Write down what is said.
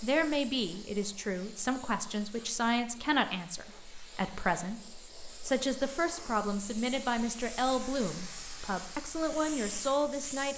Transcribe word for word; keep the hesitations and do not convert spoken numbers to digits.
There may be, it is true, some questions which science cannot answer at present, such as the first problem submitted by Mister L. Bloom, Pub. Excellent one, your soul this night